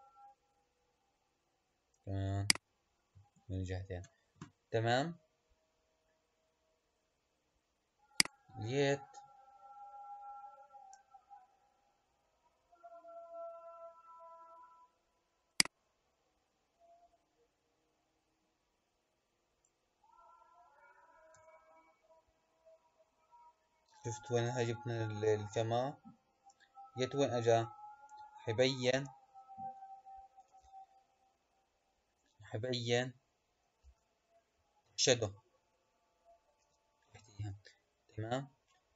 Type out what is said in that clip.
كمان من الجهتين. تمام. جيت شفت وين جبنا الكاميرا، جيت وين اجا حيبين شادو تحتيها. تمام.